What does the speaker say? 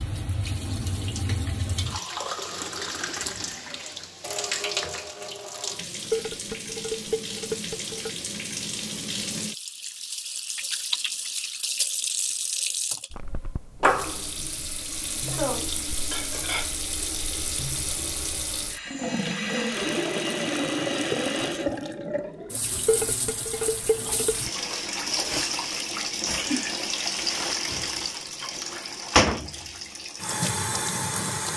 (no speech)